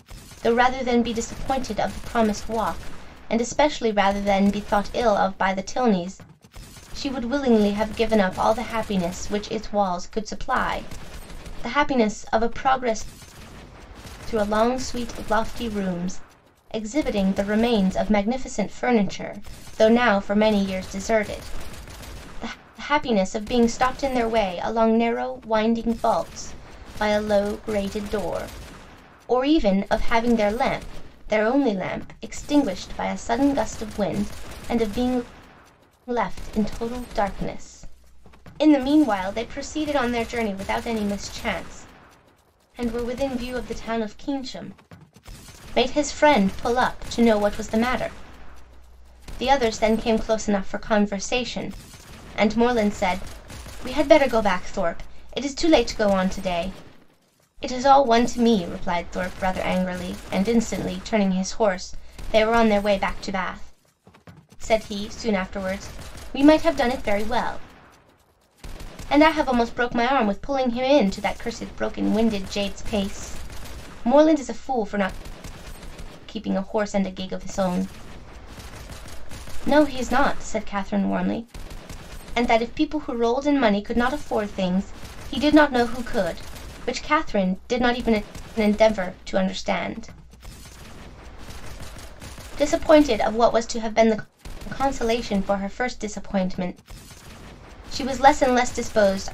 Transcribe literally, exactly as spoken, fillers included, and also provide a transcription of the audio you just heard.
though rather than be disappointed of the promised walk, and especially rather than be thought ill of by the Tilneys, she would willingly have given up all the happiness which its walls could supply, the happiness of a progress through a long suite of lofty rooms, exhibiting the remains of magnificent furniture, though now for many years deserted, the happiness of being stopped in their way along narrow, winding vaults by a low, grated door, or even of having their lamp, their only lamp, extinguished by a sudden gust of wind, and of being left in total darkness. In the meanwhile they proceeded on their journey without any mischance, and were within view of the town of Keynsham, made his friend pull up to know what was the matter. The others then came close enough for conversation, and Morland said, "We had better go back, Thorpe. It is too late to go on today." "It is all one to me," replied Thorpe rather angrily, and instantly, turning his horse, they were on their way back to Bath. Said he, soon afterwards, "We might have done it very well. And I have almost broke my arm with pulling him in to that cursed broken-winded jade's pace. Morland is a fool for not keeping a horse and a gig of his own." "No, he is not," said Catherine warmly, "and that if people who rolled in money could not afford things, he did not know who could," which Catherine did not even endeavour to understand. Disappointed of what was to have been the consolation for her first disappointment, she was less and less disposed